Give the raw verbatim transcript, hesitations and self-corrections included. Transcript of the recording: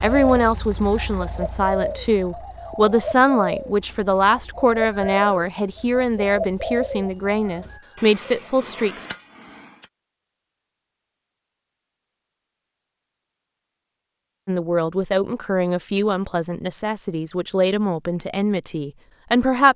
Everyone else was motionless and silent too, while the sunlight, which for the last quarter of an hour had here and there been piercing the grayness, made fitful streaks. In the world without incurring a few unpleasant necessities which laid him open to enmity, and perhaps